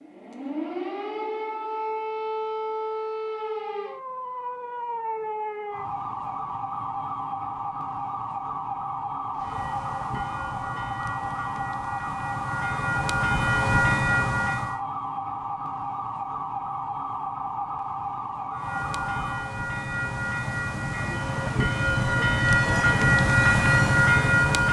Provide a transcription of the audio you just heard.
(no speech)